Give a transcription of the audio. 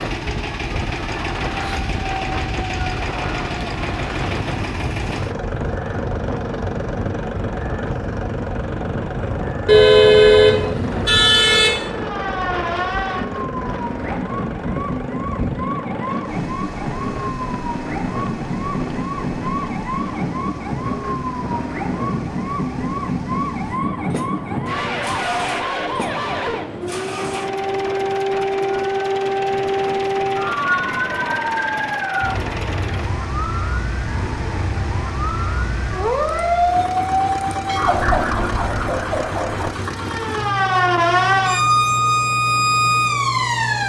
(no speech)